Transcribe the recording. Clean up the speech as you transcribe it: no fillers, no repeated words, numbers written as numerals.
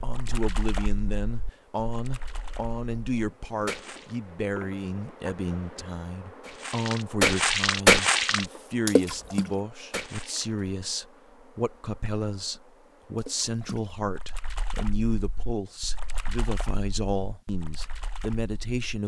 On to oblivion then. On, and do your part, ye burying, ebbing tide. On for your time, ye furious debauch. What Sirius, what Capellas, what central heart, and you the pulse, vivifies all. The meditation